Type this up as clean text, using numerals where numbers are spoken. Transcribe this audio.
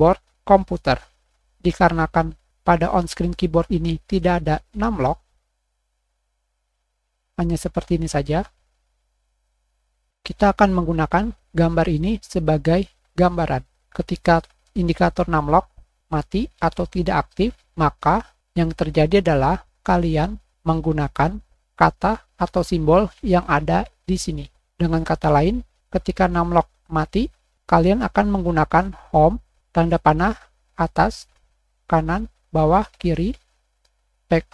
keyboard komputer. Dikarenakan pada on-screen keyboard ini tidak ada numlock, hanya seperti ini saja, kita akan menggunakan gambar ini sebagai gambaran. Ketika indikator numlock mati atau tidak aktif, maka yang terjadi adalah kalian menggunakan kata atau simbol yang ada di sini. Dengan kata lain, ketika numlock mati, kalian akan menggunakan home, tanda panah, atas, kanan, bawah, kiri, back